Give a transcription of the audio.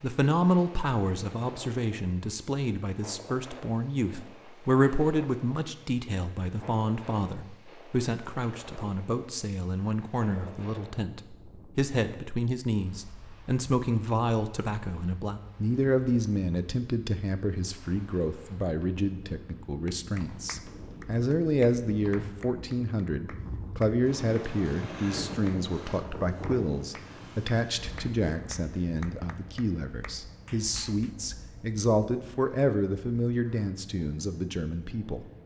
The phenomenal powers of observation displayed by this firstborn youth were reported with much detail by the fond father, who sat crouched upon a boat sail in one corner of the little tent, his head between his knees, and smoking vile tobacco in a black. Neither of these men attempted to hamper his free growth by rigid technical restraints. As early as the year 1400, claviers had appeared whose strings were plucked by quills, attached to jacks at the end of the key levers. His suites exalted forever the familiar dance tunes of the German people.